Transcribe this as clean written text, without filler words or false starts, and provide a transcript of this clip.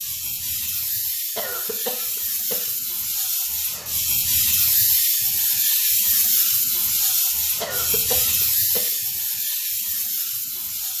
(no speech)